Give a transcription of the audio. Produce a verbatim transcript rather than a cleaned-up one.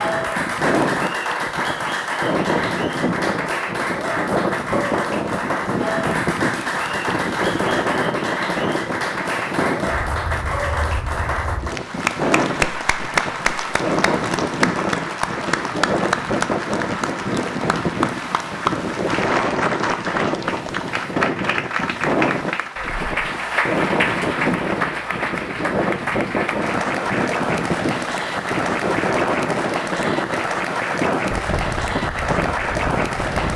(no speech)